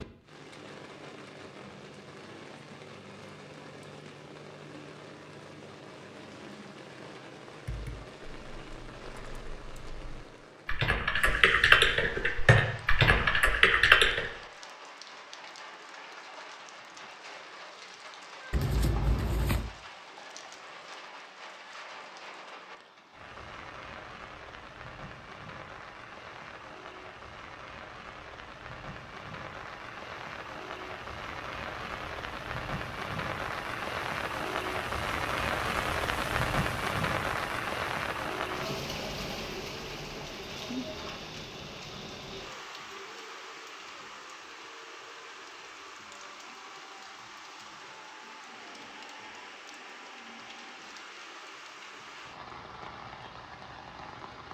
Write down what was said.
(no speech)